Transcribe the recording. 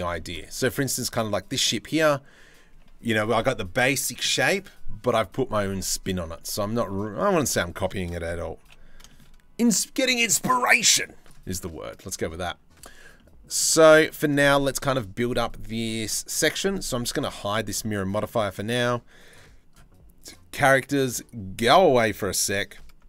idea. So for instance, kind of like this ship here, you know, I got the basic shape, but I've put my own spin on it. So I wouldn't say I'm copying it at all. Getting inspiration is the word. Let's go with that. So for now, let's kind of build up this section. So I'm just going to hide this mirror modifier for now. Characters, go away for a sec.